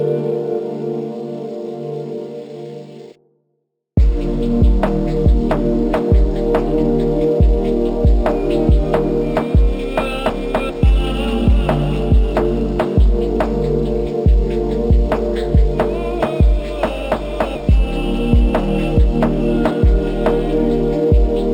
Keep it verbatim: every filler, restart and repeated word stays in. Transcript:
(no speech)